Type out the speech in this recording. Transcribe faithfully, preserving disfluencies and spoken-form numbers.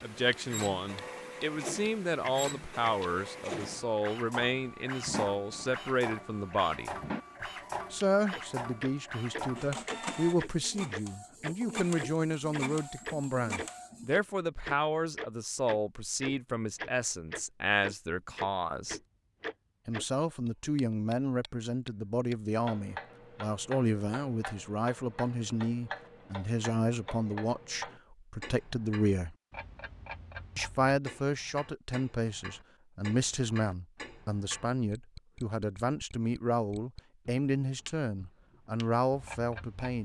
Objection one. It would seem that all the powers of the soul remain in the soul, separated from the body. Sir, said De Guiche to his tutor, we will precede you, and you can rejoin us on the road to Cambrai. Therefore the powers of the soul proceed from its essence as their cause. Himself and the two young men represented the body of the army, whilst Olivain, with his rifle upon his knee and his eyes upon the watch, protected the rear. He fired the first shot at ten paces, and missed his man, and the Spaniard, who had advanced to meet Raoul, aimed in his turn, and Raoul fell to pain.